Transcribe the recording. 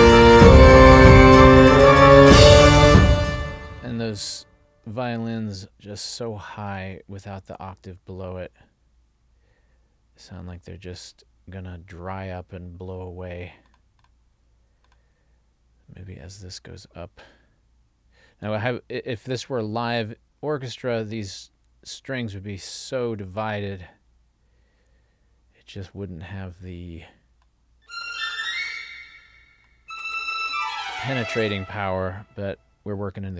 And those violins just so high without the octave below it sound like they're just gonna dry up and blow away. Maybe as this goes up. Now, if this were live orchestra, these strings would be so divided, it just wouldn't have the penetrating power, but we're working in the